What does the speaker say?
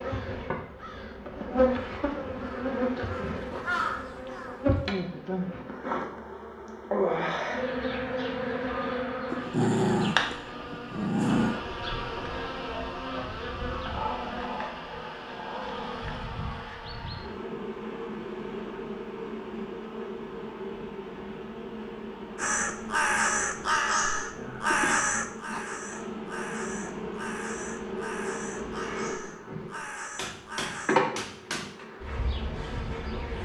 (no speech)